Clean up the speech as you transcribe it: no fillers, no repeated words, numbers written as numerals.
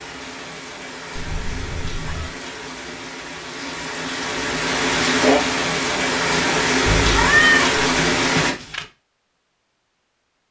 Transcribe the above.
(no speech)